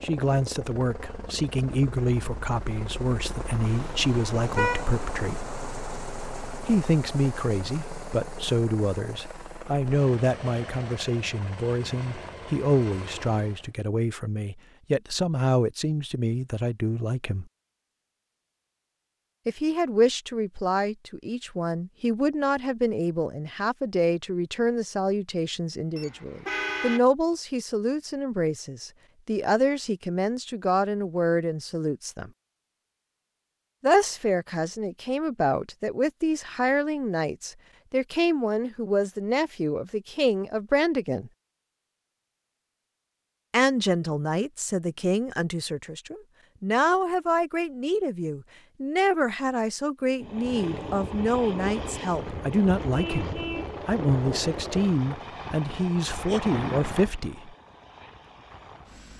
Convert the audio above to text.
She glanced at the work, seeking eagerly for copies worse than any she was likely to perpetrate. He thinks me crazy, but so do others. I know that my conversation bores him. He always tries to get away from me, yet somehow it seems to me that I do like him. If he had wished to reply to each one, he would not have been able in half a day to return the salutations individually. The nobles he salutes and embraces, the others he commends to God in a word and salutes them. Thus, fair cousin, it came about that with these hireling knights there came one who was the nephew of the king of Brandegond. And, gentle knight, said the king unto Sir Tristram, now have I great need of you. Never had I so great need of no knight's help. I do not like him. I'm only 16, and he's 40 or 50.